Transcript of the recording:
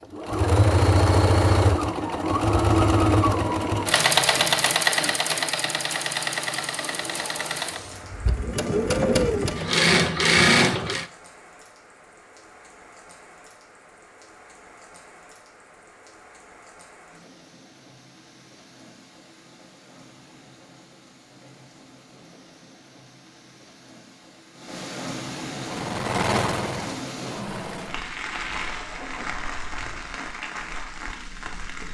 (no speech)